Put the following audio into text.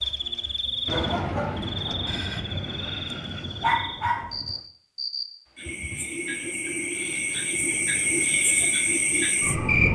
(no speech)